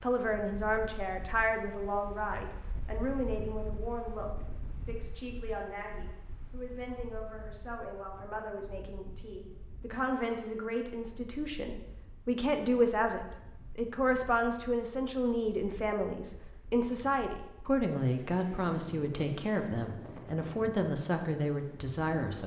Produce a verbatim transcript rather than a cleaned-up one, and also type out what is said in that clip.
Tulliver in his armchair, tired with a long ride, and ruminating with a worn look, fixed chiefly on Maggie, who was bending over her sewing while her mother was making tea. The convent is a great institution. We can't do without it. It corresponds to an essential need in families, in society. Accordingly, God promised he would take care of them and afford them the succor they were desirous